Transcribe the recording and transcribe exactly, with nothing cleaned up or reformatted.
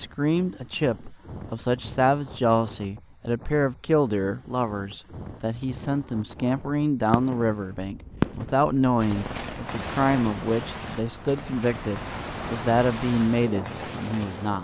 screamed a chip of such savage jealousy at a pair of killdeer lovers that he sent them scampering down the river bank without knowing that the crime of which they stood convicted was that of being mated when he was not.